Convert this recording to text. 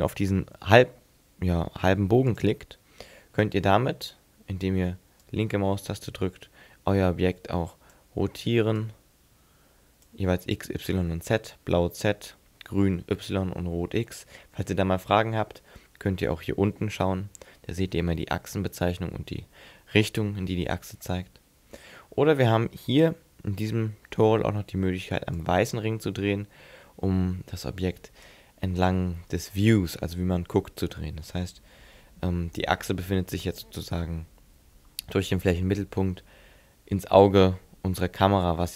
auf diesen halben Bogen klickt, könnt ihr damit, indem ihr linke Maustaste drückt, euer Objekt auch rotieren, jeweils X, Y und Z, blau Z, grün Y und rot X. Falls ihr da mal Fragen habt, könnt ihr auch hier unten schauen, da seht ihr immer die Achsenbezeichnung und die Richtung, in die die Achse zeigt. Oder wir haben hier in diesem Tutorial auch noch die Möglichkeit, am weißen Ring zu drehen, um das Objekt entlang des Views, also wie man guckt, zu drehen. Das heißt, die Achse befindet sich jetzt sozusagen durch den Flächenmittelpunkt ins Auge unserer Kamera, was